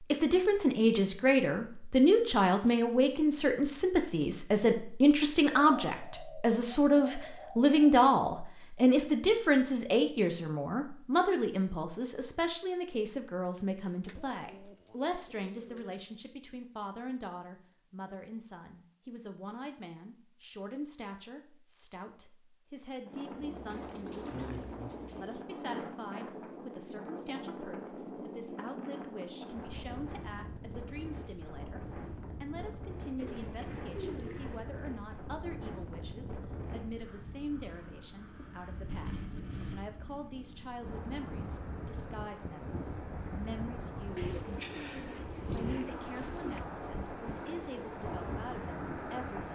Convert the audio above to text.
If the difference in age is greater, the new child may awaken certain sympathies as an interesting object, as a sort of living doll. And if the difference is 8 years or more, motherly impulses, especially in the case of girls, may come into play. Less strained is the relationship between father and daughter, mother and son. He was a one-eyed man, short in stature, stout, his head deeply sunk into his neck. Let us be satisfied with the circumstantial proof that this outlived wish can be shown to act as a dream stimulator, and let us continue the investigation to see whether or not other evil wishes admit of the same derivation out of the past. And I have called these childhood memories disguise memories, memories used to conceal. By means of careful analysis, one is able to develop out of them everything